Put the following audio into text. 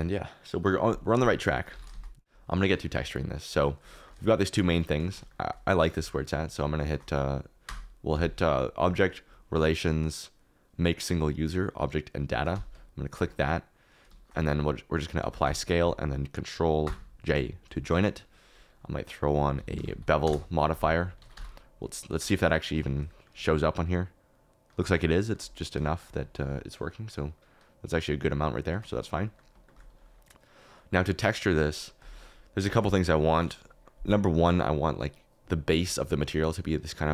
yeah, so we're on the right track. I'm going to get to texturing this. So we've got these two main things. I like this where it's at. So I'm going to hit, we'll hit object, relations, make single user, object, and data. I'm going to click that. And then we're just going to apply scale and then Control J to join it. I might throw on a bevel modifier. Let's see if that actually even shows up on here. Looks like it is. It's just enough that it's working. So that's actually a good amount right there. So that's fine. Now to texture this, there's a couple things I want. Number one, I want like the base of the material to be this kind